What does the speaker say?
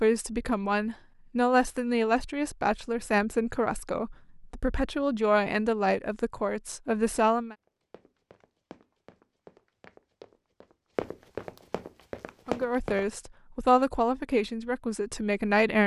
aspires to become one, no less than the illustrious Bachelor Samson Carrasco, the perpetual joy and delight of the courts of the solemn hunger or thirst, with all the qualifications requisite to make a knight errant.